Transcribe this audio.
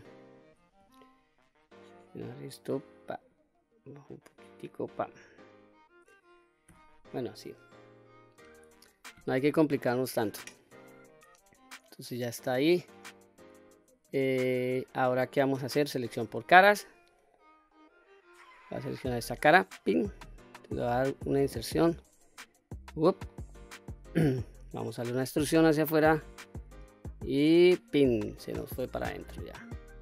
Esto bajo un poquitico bueno, así. No hay que complicarnos tanto. Entonces ya está ahí. Ahora, ¿qué vamos a hacer? Selección por caras. Voy a seleccionar esta cara. Ping. Le voy a dar una inserción. Vamos a darle una extrusión hacia afuera. Y pin, se nos fue para adentro ya.